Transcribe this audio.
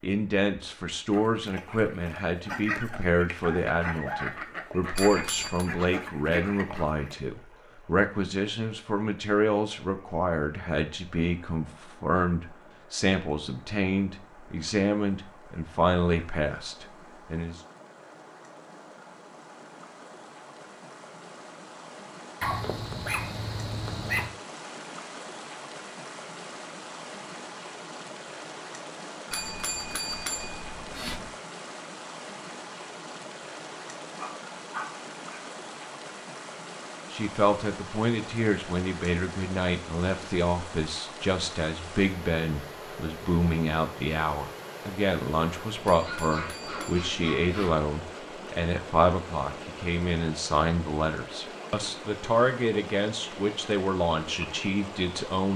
Indents for stores and equipment had to be prepared for the Admiralty. Reports from Blake read and replied to. Requisitions for materials required had to be confirmed, samples obtained, examined, and finally passed. She felt at the point of tears when he bade her good night and left the office just as Big Ben was booming out the hour. Again, lunch was brought for her, which she ate alone, and at 5 o'clock he came in and signed the letters. Thus, the target against which they were launched achieved its own